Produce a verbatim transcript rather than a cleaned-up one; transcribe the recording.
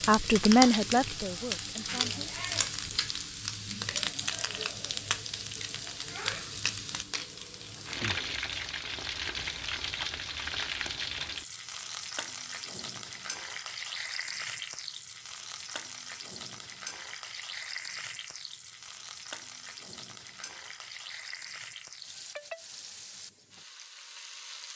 After the men had left their work and found him...